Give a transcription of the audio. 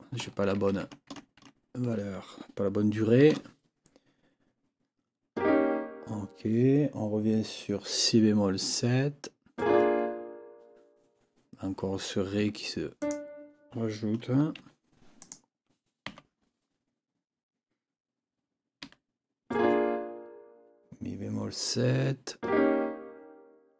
j'ai pas la bonne valeur, pas la bonne durée. Ok, on revient sur si bémol 7. Encore ce ré qui se rajoute. Mi bémol 7.